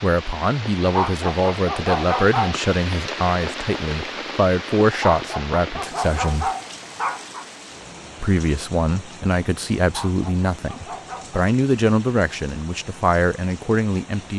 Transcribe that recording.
whereupon he leveled his revolver at the dead leopard and, shutting his eyes tightly, fired 4 shots in rapid succession. Previous one, and I could see absolutely nothing, but I knew the general direction in which to fire and accordingly emptied